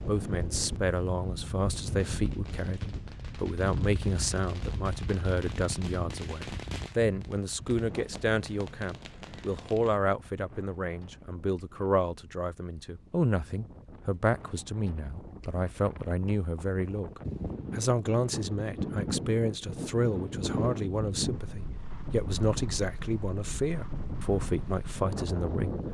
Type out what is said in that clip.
Both men sped along as fast as their feet would carry them, but without making a sound that might have been heard a dozen yards away. Then, when the schooner gets down to your camp, we'll haul our outfit up in the range and build a corral to drive them into. Oh, nothing. Her back was to me now, but I felt that I knew her very look. As our glances met, I experienced a thrill which was hardly one of sympathy, yet was not exactly one of fear. 4 feet like fighters in the ring,